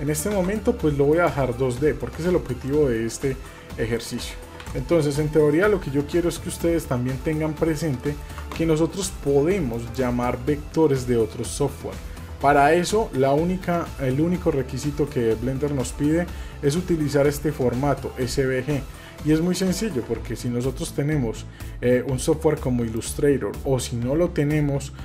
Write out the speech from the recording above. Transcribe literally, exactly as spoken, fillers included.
En este momento pues lo voy a dejar dos D porque es el objetivo de este ejercicio. Entonces en teoría lo que yo quiero es que ustedes también tengan presente que nosotros podemos llamar vectores de otros software. Para eso la única, el único requisito que Blender nos pide es utilizar este formato S V G. Y es muy sencillo porque si nosotros tenemos eh, un software como Illustrator o si no lo tenemos,